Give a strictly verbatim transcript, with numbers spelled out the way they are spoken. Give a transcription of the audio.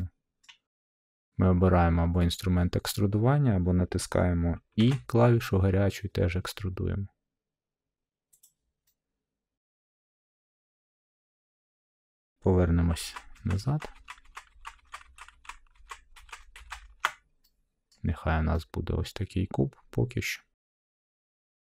Ми обираємо або інструмент екструдування, або натискаємо І клавішу гарячу і теж екструдуємо. Повернемось назад. Нехай у нас буде ось такий куб поки що.